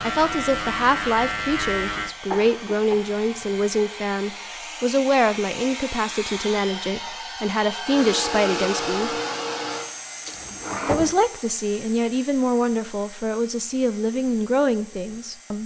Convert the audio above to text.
I felt as if the half-live creature with its great groaning joints and whizzing fan was aware of my incapacity to manage it and had a fiendish spite against me. It was like the sea, and yet even more wonderful, for it was a sea of living and growing things.